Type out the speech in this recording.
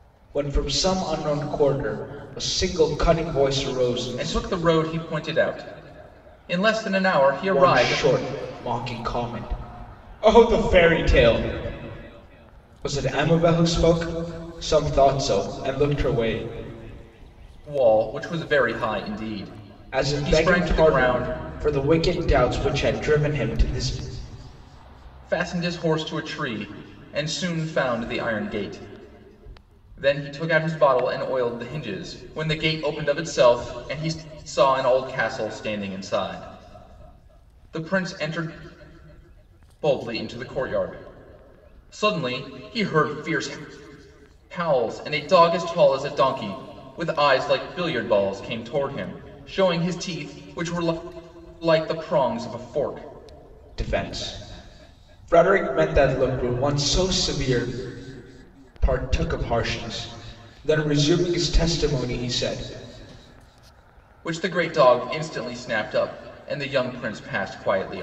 when from some unknown quarter a single cutting voice arose and took the road he pointed out. In less than an hour he arrived. One short, mocking comment. Oh, the fairy tale! Was it Amabel who spoke? Some thought so, and looked her way. Wall, which was very high indeed. As if begging pardon for the wicked doubts which had driven him to this, fastened his horse to a tree, and soon found the iron gate. Then he took out his bottle and oiled the hinges, when the gate opened of itself, and he saw an old castle standing inside. The prince entered boldly into the courtyard. Suddenly, he heard fierce howls, and a dog as tall as a donkey, with eyes like billiard balls, came toward him, showing his teeth, which were like the prongs of a fork. Defense. Frederick met that look when one so severe partook of harshness. Then resuming his testimony, he said, which the great dog instantly snapped up, and the young prince passed quietly